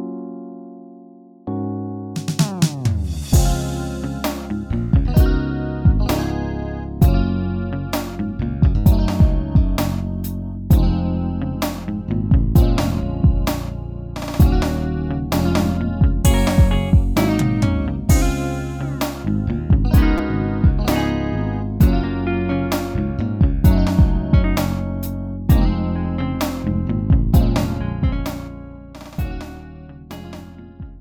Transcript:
(no speech)